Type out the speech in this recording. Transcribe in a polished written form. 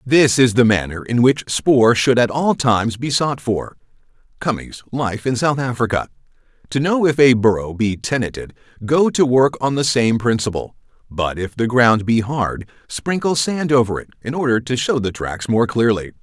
This is the manner in which spoor should at all times be sought for. Cummings, Life in South Africa. To know if a burrow be tenanted, go to work on the same principle. But if the ground be hard, sprinkle sand over it in order to show the tracks more clearly.